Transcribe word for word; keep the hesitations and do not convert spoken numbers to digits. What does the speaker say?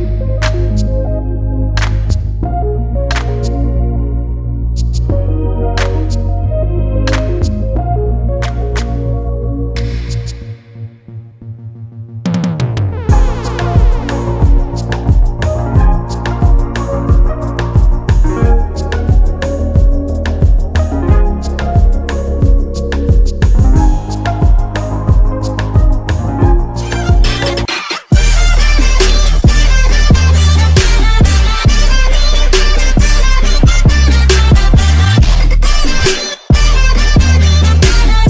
(no speech)